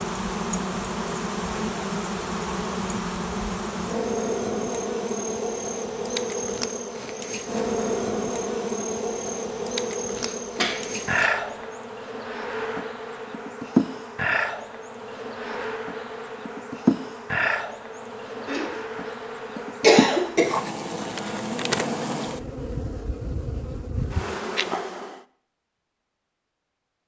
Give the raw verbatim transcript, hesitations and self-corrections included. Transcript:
(no speech)